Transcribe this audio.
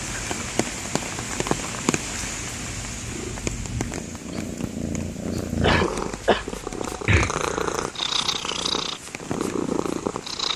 (no speech)